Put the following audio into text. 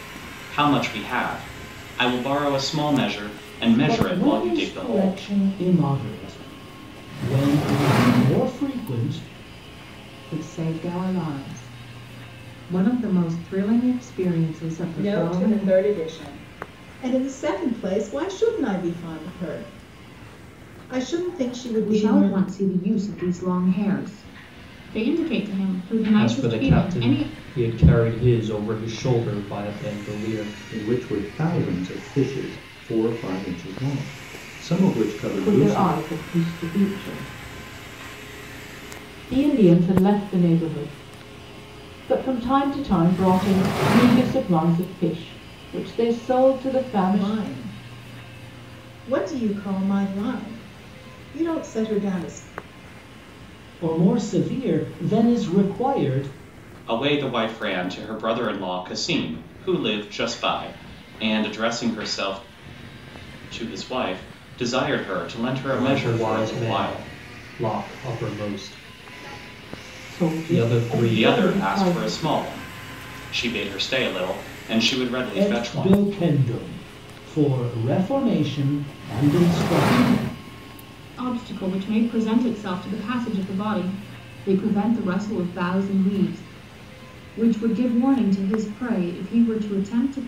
how much we have. I will borrow a small measure and measure it while you dig the hole. Correction immoderate. When it is more frequent, it saved our lives. One of the most thrilling experiences of the Note to the 3rd edition. And in the second place, why shouldn't I be fond of her? I shouldn't think she would be... We shall at once see the use of these long hairs. They indicate to him who the nicest feet of any... As for the captain, he had carried his over his shoulder by a bandolier, in which were thousands of fishes, 4 or 5 inches long, some of which covered their eyes had pieced the future. The Indians had left the neighborhood, but from time to time brought in meager supplies of fish, which they sold to the famished. Line. What do you call my line? You don't set her down as... Or more severe than is required. Away the wife ran to her brother-in-law Cassim, who lived just by, and addressing herself to his wife, desired her to lend her a measure for a little while. Locke uppermost. The other asked for a small one. She bade her stay a little, and she would readily fetch one. Docendum, for reformation and instruction. Obstacle which may present itself to the passage of the body, they prevent the rustle of boughs and leaves, which would give warning to his prey if he were to attempt to